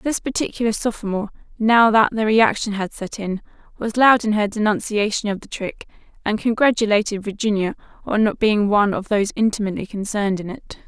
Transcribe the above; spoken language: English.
This particular sophomore, now that the reaction had set in, was loud in her denunciation of the trick and congratulated Virginia on not being one of those intimately concerned in it.